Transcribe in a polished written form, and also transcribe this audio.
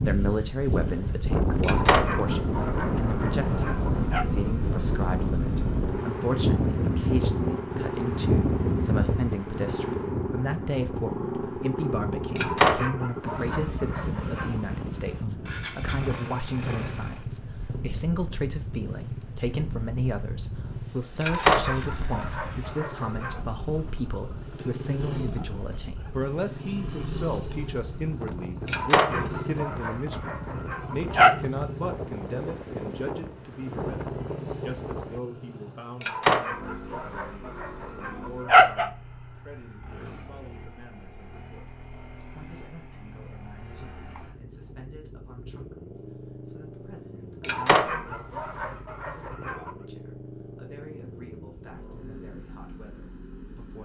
Their military weapons attain colossal proportions, and their projectiles, exceeding the prescribed limit, unfortunately occasionally cut in two some offending pedestrian. From that day forward Impey Barbicane became one of the greatest citizens of the United States, a kind of Washington of science. A single trait of feeling, taken from many others, will serve to show the point which this homage of a whole people to a single individual attains. For unless he himself teach us inwardly this wisdom hidden in a mystery, nature cannot but condemn it and judge it to be heretical, just as though he were bound to carry it every day as a Lord God, treading his solemn commandments underfoot. Pointed at an angle of 90 degrees and suspended upon trunkets, so that the president could balance himself comfortably as if in an armchair, a very agreeable fact in the very hot weather, before